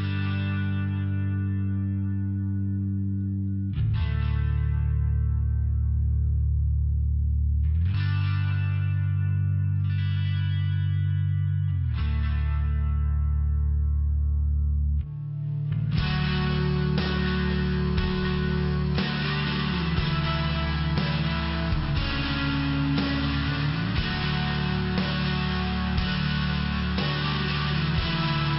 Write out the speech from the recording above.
(no speech)